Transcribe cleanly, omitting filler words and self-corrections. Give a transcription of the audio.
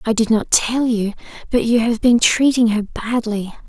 I did not tell you, but you have been treating her badly.